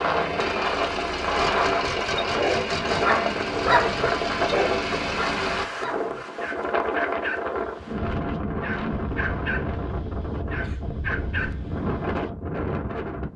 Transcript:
(no speech)